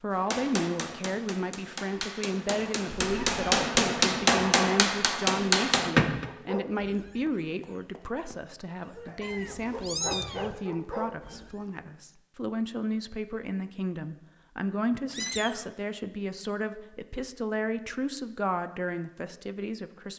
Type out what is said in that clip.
For all they knew or cared, we might be frantically embedded in the belief that all poetry begins and ends with John Masefield, and it might infuriate or depress us to have a daily sample of Wordsworthian products flung at us. Influential newspaper in the kingdom. I'm going to suggest that there should be a sort of epistolary truce of God during the festivities of Christmas